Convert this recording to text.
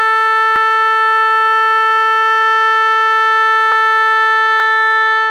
(no speech)